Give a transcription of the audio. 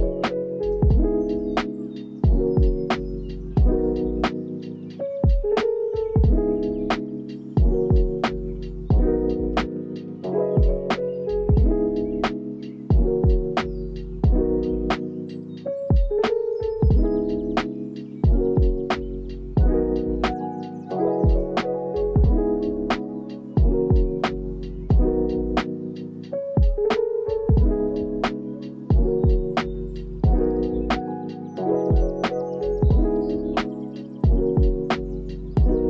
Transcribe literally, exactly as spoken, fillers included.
(no speech)